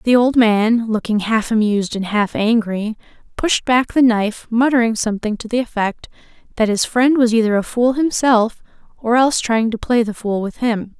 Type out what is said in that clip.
The old man, looking half amused and half angry, pushed back the knife, muttering something to the effect that his friend was either a fool himself or else trying to play the fool with him.